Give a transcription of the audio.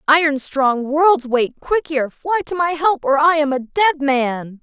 Iron Strong World's Weight, quick here, fly to my help or I am a dead man.